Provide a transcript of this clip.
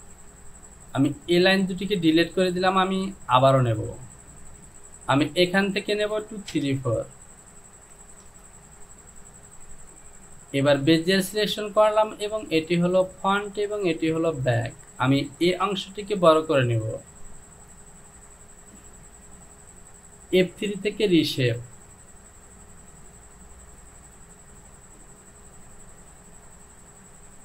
আমি এই লাইন দুটিকে ডিলিট করে দিলাম, আমি আবারও নেব, আমি এখান থেকে নেব 2 3 4। এবার বেজিয়ার সিলেকশন করলাম এবং এটি হলো ফন্ট এবং এটি হলো ব্যাক। আমি এই অংশটিকে বড় করে নেব, F3 থেকে রিশেপ,